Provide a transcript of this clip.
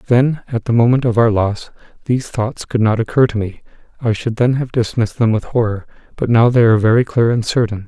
Then, at the moment of our loss, these thoughts could not occur to me. I should then have dismissed them with horror, but now they are very clear and certain.